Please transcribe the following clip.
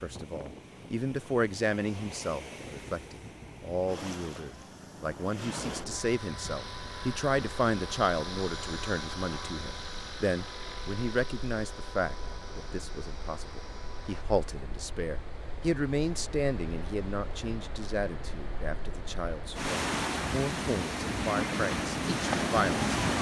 First of all, even before examining himself and reflecting, all bewildered, like one who seeks to save himself, he tried to find the child in order to return his money to him. Then, when he recognized the fact that this was impossible, he halted in despair. He had remained standing, and he had not changed his attitude after the child's fall. 4 coins and 5 francs, each with violence,